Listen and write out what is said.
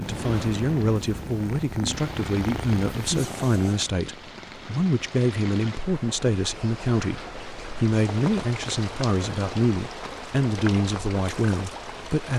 to find his young relative already constructively the owner of so fine an estate, one which gave him an important status in the county. He made many anxious inquiries about Mooley and the doings of the White Well, but